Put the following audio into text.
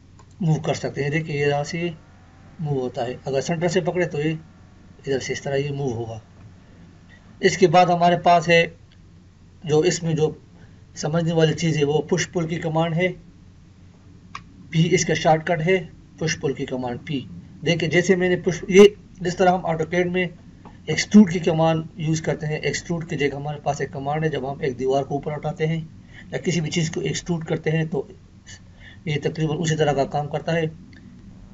Move कर सकते हैं। देखिए यहाँ से मूव होता है, अगर सेंटर से पकड़े तो ये इधर से इस तरह ये मूव होगा। इसके बाद हमारे पास है जो इसमें जो समझने वाली चीज़ है वो पुश पुल की कमांड है। पी इसका शॉर्टकट है, पुश पुल की कमांड पी। देखिए जैसे मैंने पुश, ये जिस तरह हम ऑटोकैड में एक्सट्रूड की कमांड यूज़ करते हैं, एक्सट्रूड की जगह हमारे पास एक कमांड है जब हम एक दीवार को ऊपर उठाते हैं या किसी भी चीज़ को एक्सट्रूड करते हैं तो ये तकरीबन उसी तरह का काम करता है।